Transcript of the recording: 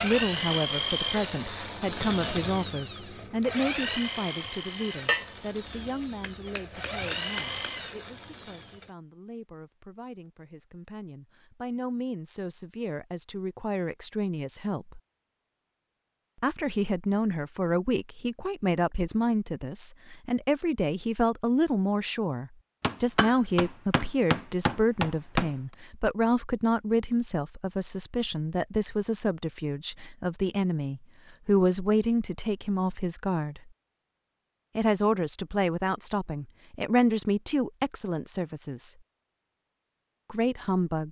Little, however, for the present, had come of his offers, and it may be confided to the reader that if the young man delayed to carry them out, it was because he found the labour of providing for his companion by no means so severe as to require extraneous help. After he had known her for a week he quite made up his mind to this, and every day he felt a little more sure. Just now he appeared disburdened of pain, but Ralph could not rid himself of a suspicion that this was a subterfuge of the enemy, who was waiting to take him off his guard. "It has orders to play without stopping. It renders me 2 excellent services." Great humbug!